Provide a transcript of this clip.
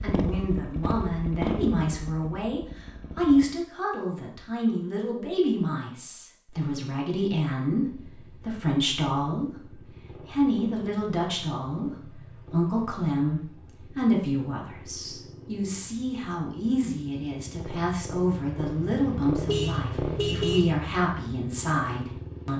And when the mamma and daddy mice were away, I used to cuddle the tiny little baby mice. There was Raggedy Ann, the French doll, Henny, the little Dutch doll, Uncle Clem, and a few others. You see how easy it is to pass over the little bumps of life if we are happy inside.